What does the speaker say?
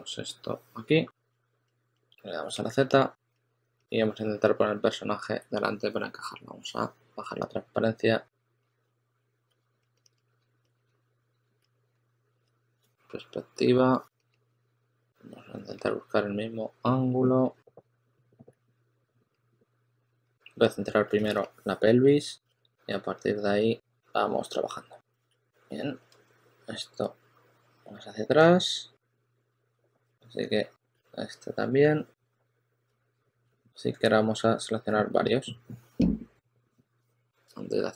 Pues esto aquí. Le damos a la Z y vamos a intentar poner el personaje delante para encajarlo. Vamos a bajar la transparencia. Perspectiva. Vamos a intentar buscar el mismo ángulo. Voy a centrar primero la pelvis y a partir de ahí vamos trabajando. Bien, esto vamos hacia atrás. Así que este también. Así que ahora vamos a seleccionar varios.